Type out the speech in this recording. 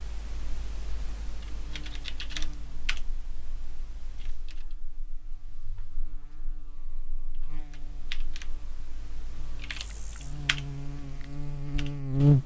(no speech)